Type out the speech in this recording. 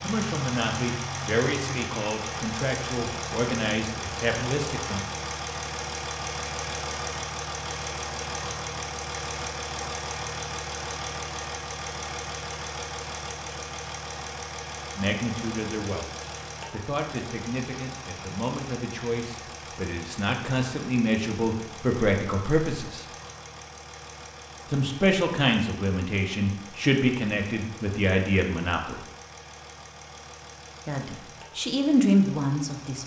Commercial monopoly, variously called contractual, organized, or capitalistic magnitude of their wealth. The thought is significant at the moment of a choice, but it is not constantly measurable for practical purposes. Some special kinds of limitation should be connected with the idea of monopoly. God, she even dreamed once of this